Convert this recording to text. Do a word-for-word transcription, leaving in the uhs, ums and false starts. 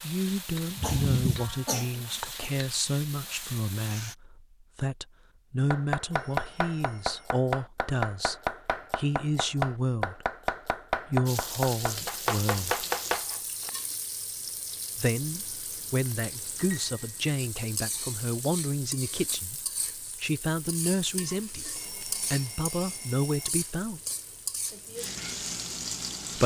You don't know what it means to care so much for a man that, no matter what he is or does, he is your world, your whole world. Then, when that goose of a Jane came back from her wanderings in the kitchen, she found the nurseries empty, and Bubba nowhere to be found.